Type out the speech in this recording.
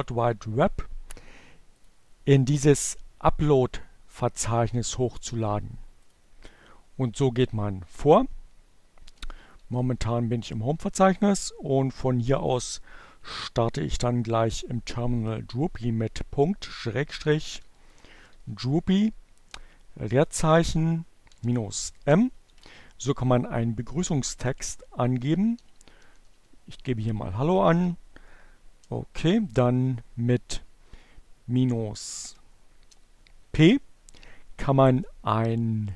Wide Web in dieses Upload-Verzeichnis hochzuladen. Und so geht man vor. Momentan bin ich im Home-Verzeichnis und von hier aus starte ich dann gleich im Terminal Drupal mit Drupal Leerzeichen -m. So kann man einen Begrüßungstext angeben. Ich gebe hier mal Hallo an. Okay, dann mit -p kann man ein